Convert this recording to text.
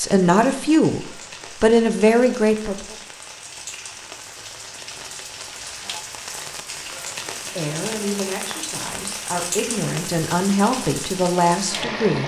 and not a few, but in a very great proportion. Air and even exercise are ignorant and unhealthy to the last degree.